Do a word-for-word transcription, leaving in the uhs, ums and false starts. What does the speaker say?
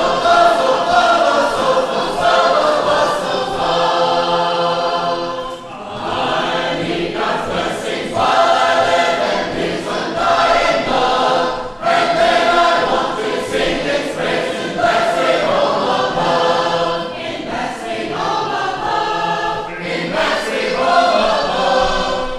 (no speech)